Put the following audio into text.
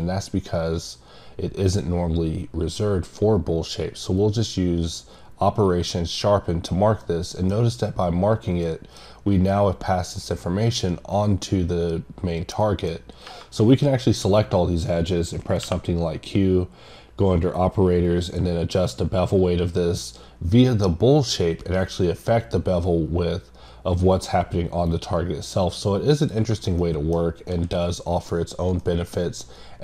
And that's because it isn't normally reserved for bowl shapes. So we'll just use Operation Sharpen to mark this, and notice that by marking it, we now have passed this information onto the main target. So we can actually select all these edges and press something like Q, go under operators, and then adjust the bevel weight of this via the bowl shape and actually affect the bevel width of what's happening on the target itself. So it is an interesting way to work and does offer its own benefits